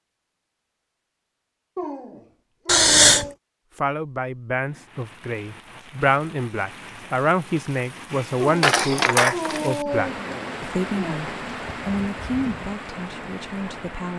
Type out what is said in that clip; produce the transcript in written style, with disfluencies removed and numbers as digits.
followed by bands of gray, brown and black. Around his neck was a wonderful wreath of black. Leaving her, and when the king begged him to return to the palace,